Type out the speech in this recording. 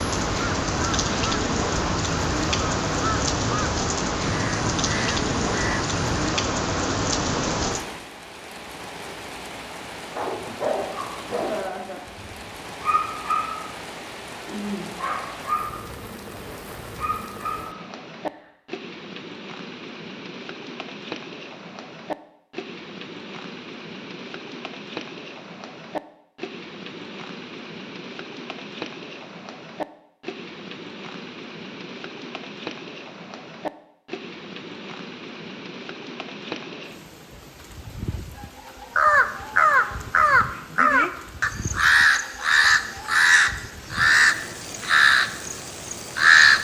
(no speech)